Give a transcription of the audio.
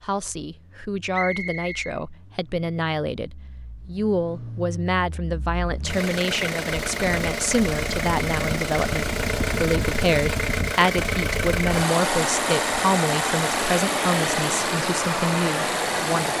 Halsey, who jarred the nitro, had been annihilated. Yule was mad from the violent termination of an experiment similar to that now in development. Fully prepared, added heat would metamorphose it calmly from its present harmlessness into something new, wonderful.